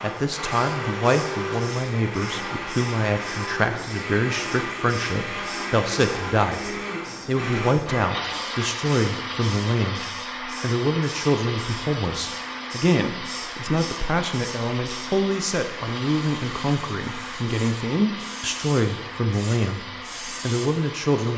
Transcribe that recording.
At this time the wife of one of my neighbors, with whom I had contracted a very strict friendship, fell sick and died. They would be wiped out, destroyed from the land, and their women and children would be homeless. Again, is not the passionate element wholly set on moving and conquering and getting fame? Destroyed from the land, and their women and children